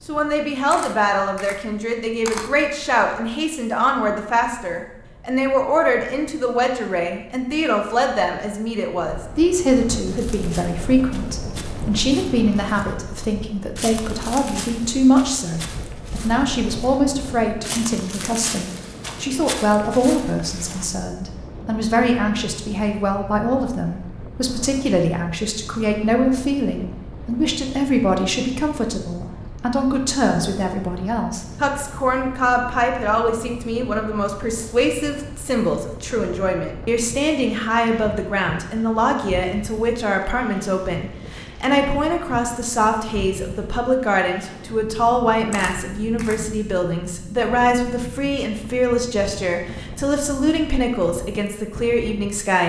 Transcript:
So when they beheld the battle of their kindred, they gave a great shout and hastened onward the faster. And they were ordered into the wedge array, and Theodulf led them as meet it was. These hitherto had been very frequent, and she had been in the habit of thinking that they could hardly be too much so. But now she was almost afraid to continue the custom. She thought well of all the persons concerned, and was very anxious to behave well by all of them, was particularly anxious to create no ill feeling, and wished that everybody should be comfortable, and on good terms with everybody else. Puck's corncob pipe had always seemed to me one of the most persuasive symbols of true enjoyment. We are standing high above the ground, in the loggia into which our apartments open, and I point across the soft haze of the public gardens to a tall white mass of university buildings that rise with a free and fearless gesture to lift saluting pinnacles against the clear evening sky